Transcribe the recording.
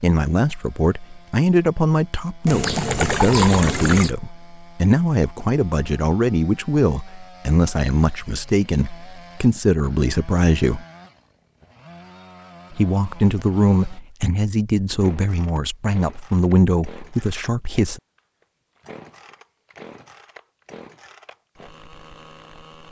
In my last report, I ended up on my top note with Barrymore at the window, and now I have quite a budget already which will, unless I am much mistaken, considerably surprise you." He walked into the room, and as he did so, Barrymore sprang up from the window with a sharp hiss.